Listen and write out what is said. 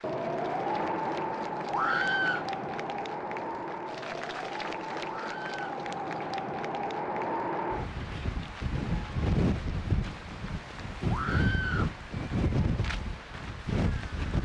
(no speech)